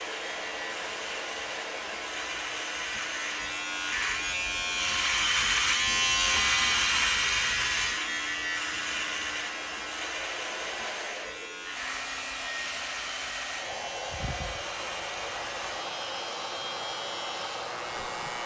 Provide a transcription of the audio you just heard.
(no speech)